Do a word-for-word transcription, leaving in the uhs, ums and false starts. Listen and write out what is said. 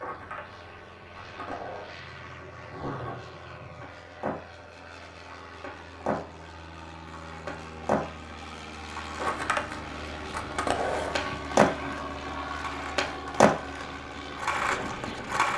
(no speech)